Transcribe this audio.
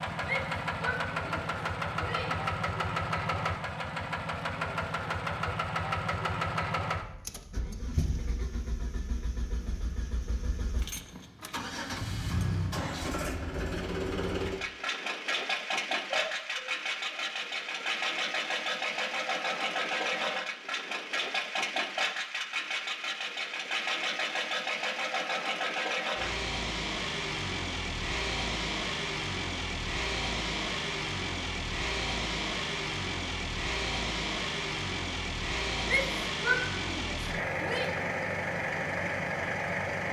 (no speech)